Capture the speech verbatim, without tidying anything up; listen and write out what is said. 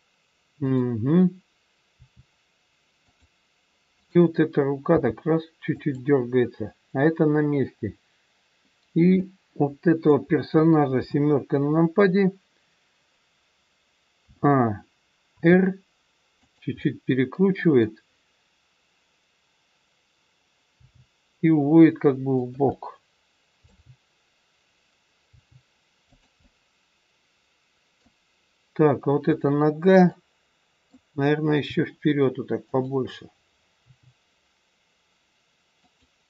Угу. И вот эта рука так раз чуть-чуть дергается, а это на месте. И вот этого персонажа семерка на нампаде А, R чуть-чуть перекручивает и уводит как бы в бок. Так, а вот эта нога, наверное, еще вперед вот так побольше.